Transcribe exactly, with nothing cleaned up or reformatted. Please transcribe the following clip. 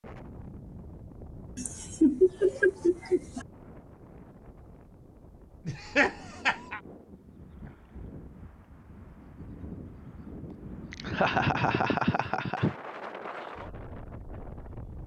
(no speech)